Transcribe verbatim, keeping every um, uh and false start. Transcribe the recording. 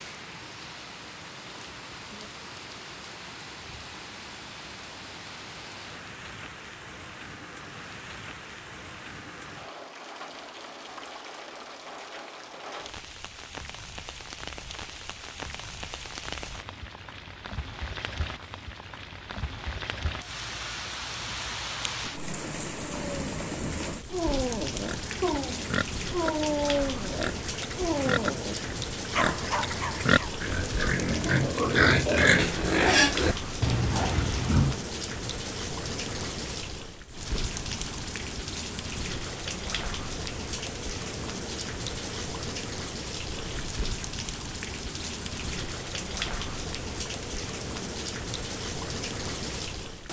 (no speech)